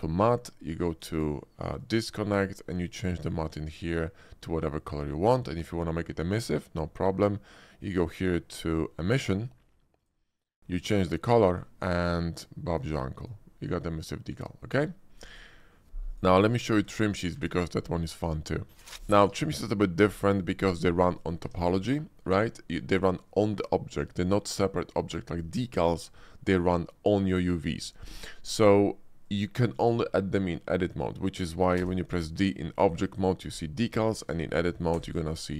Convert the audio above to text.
For matte, you go to disconnect and you change the matte in here to whatever color you want. And if you want to make it emissive, no problem. You go here to emission, you change the color, and Bob's your uncle. You got the emissive decal, okay? Now let me show you trim sheets because that one is fun too. Now trim sheets is a bit different because they run on topology, right? They run on the object. They're not separate object like decals. They run on your UVs. So you can only add them in edit mode, which is why when you press D in object mode, you see decals, and in edit mode, you're gonna see